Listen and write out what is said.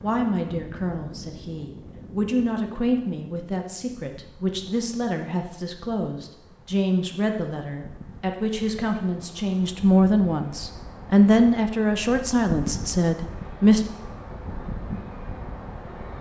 "Why, my dear colonel," said he, "would you not acquaint me with that secret which this letter hath disclosed?" James read the letter, at which his countenance changed more than once, and then, after a short silence, said, "Mr.